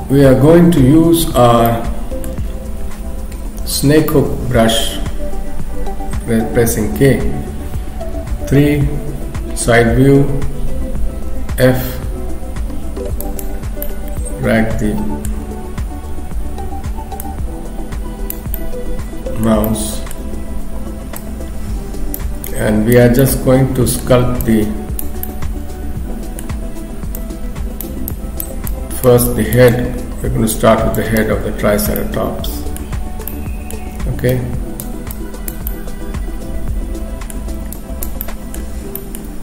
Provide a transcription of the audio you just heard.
We are going to use our snake hook brush, pressing K, 3, side view, F, drag the mouse, and we are just going to sculpt first the head. We're going to start with the head of the Triceratops. Okay.